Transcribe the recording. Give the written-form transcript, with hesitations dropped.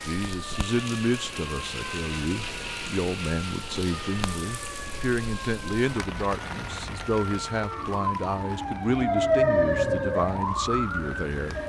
Jesus is in the midst of us, I tell you, the old man would say dreamily, peering intently into the darkness as though his half-blind eyes could really distinguish the divine Savior there.